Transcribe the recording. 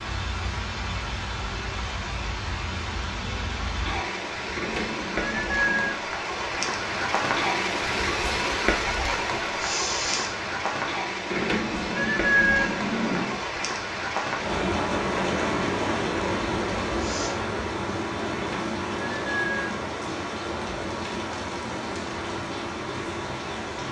(no speech)